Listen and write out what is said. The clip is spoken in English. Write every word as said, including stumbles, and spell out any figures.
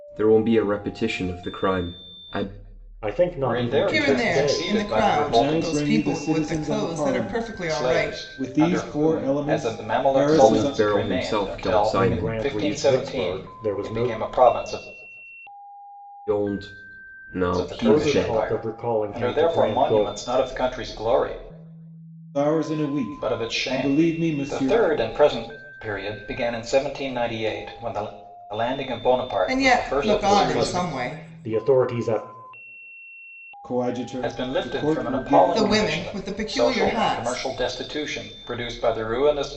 There won't be a repetition of the crime. I... I think not. In there, Given there, in the crowd, those people with the clothes that are perfectly alright. With these four elements, as of the Mameluks Sultan remained until fifteen seventeen, there was it no... became a province of... Don't... No, he was dead. And are therefore monuments not of the country's glory, hours in a week, but of its shame. Believe me, monsieur. The third and present period began in seventeen ninety-eight, when the, the landing of Bonaparte and yet, was the first look on in some way. The authorities at Coadjutor has been lifted from an appalling the women with the peculiar hats. Commercial destitution produced by the ruinous